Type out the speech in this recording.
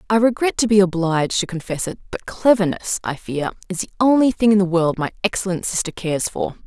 I regret to be obliged to confess it, but cleverness, I fear, is the only thing in the world my excellent sister cares for.